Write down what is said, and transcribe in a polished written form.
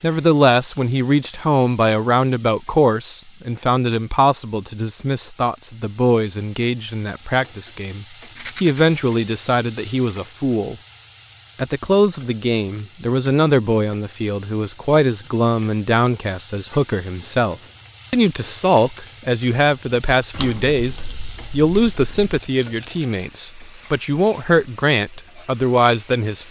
Nevertheless, when he reached home by a roundabout course, and found it impossible to dismiss thoughts of the boys engaged in that practice game, he eventually decided that he was a fool. At the close of the game, there was another boy on the field who was quite as glum and downcast as Hooker himself. Continue to sulk, as you have for the past few days, you'll lose the sympathy of your teammates, but you won't hurt Grant, otherwise than his